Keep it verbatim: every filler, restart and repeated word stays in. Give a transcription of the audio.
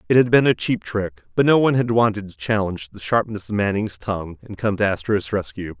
It had been a cheap trick, but no one had wanted to challenge the sharpness of Manning's tongue and come to Asterisk's rescue.